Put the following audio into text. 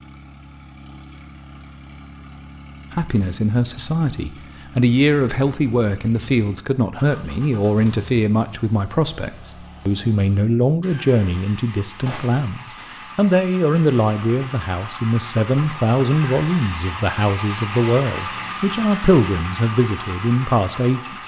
happiness in her society, and a year of healthy work in the fields could not hurt me or interfere much with my prospects. Those who may no longer journey into distant lands, and they are in the library of the house in the 7,000 volumes of the houses of the world, which our pilgrims have visited in past ages.